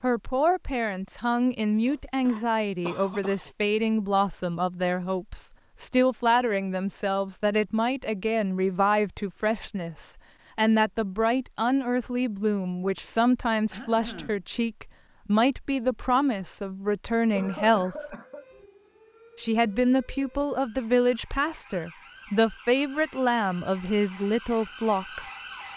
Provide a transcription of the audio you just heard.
Her poor parents hung in mute anxiety over this fading blossom of their hopes, still flattering themselves that it might again revive to freshness, and that the bright unearthly bloom which sometimes flushed her cheek might be the promise of returning health. She had been the pupil of the village pastor, the favorite lamb of his little flock.